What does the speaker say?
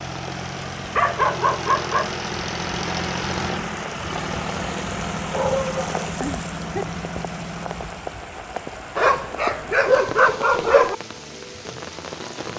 (no speech)